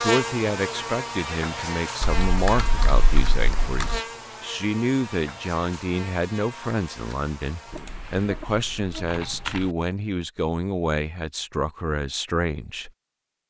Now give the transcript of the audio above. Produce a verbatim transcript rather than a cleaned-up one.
Dorothy had expected him to make some remark about these inquiries. She knew that John Dean had no friends in London, and the questions as to when he was going away had struck her as strange.